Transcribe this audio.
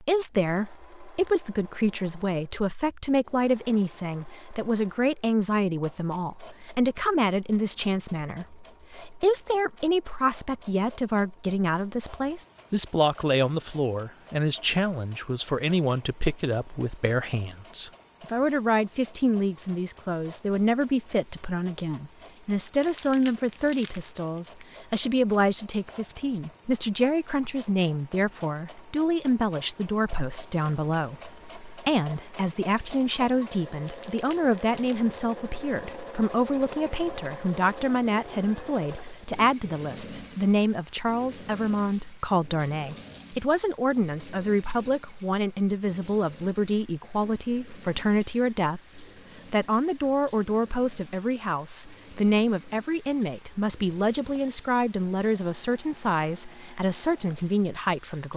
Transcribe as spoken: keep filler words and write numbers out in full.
Is there?" It was the good creature's way to affect to make light of anything that was a great anxiety with them all, and to come at it in this chance manner. "Is there any prospect yet of our getting out of this place?" This block lay on the floor, and his challenge was for anyone to pick it up with bare hands. "If I were to ride fifteen leagues in these clothes, they would never be fit to put on again, and instead of selling them for thirty pistoles, I should be obliged to take fifteen." Mister Jerry Cruncher's name, therefore, duly embellished the doorposts down below. And, as the afternoon shadows deepened, the owner of that name himself appeared, from overlooking a painter whom Doctor Manette had employed to add to the list the name of Charles Evrémonde, called Darnay. It was an ordinance of the Republic, one and indivisible, of liberty, equality, fraternity, or death, that on the door or doorpost of every house the name of every inmate must be legibly inscribed in letters of a certain size at a certain convenient height from the ground.